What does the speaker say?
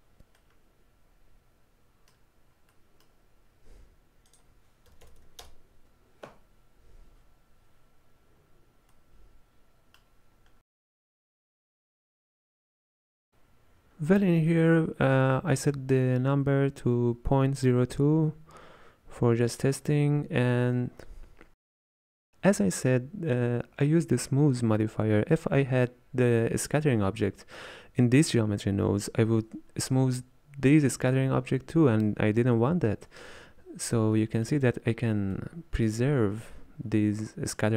Well, in here I set the number to 0.02 for just testing, and as I said, I use the smooth modifier. If I had the scattering object in these geometry nodes, I would smooth these scattering object too, and I didn't want that. So you can see that I can preserve these scattering